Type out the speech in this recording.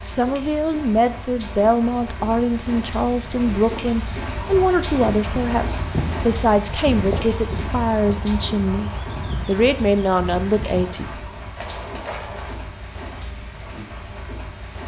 Somerville, Medford, Belmont, Arlington, Charleston, Brooklyn, and 1 or 2 others perhaps, besides Cambridge with its spires and chimneys. The rate may now number 80.